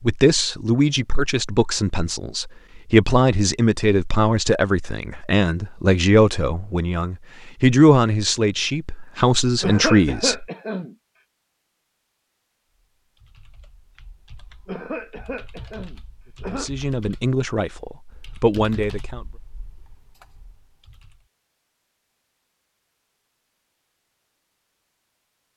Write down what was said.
With this, Luigi purchased books and pencils. He applied his imitative powers to everything, and, like Giotto, when young, he drew on his slate sheep, houses, and trees. The precision of an English rifle. But one day the Count...